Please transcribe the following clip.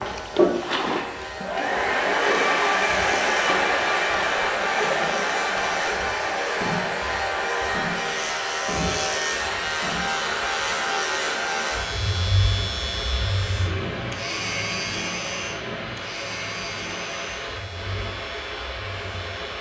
(no speech)